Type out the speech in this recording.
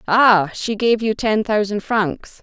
Ah, she gave you 10,000 francs.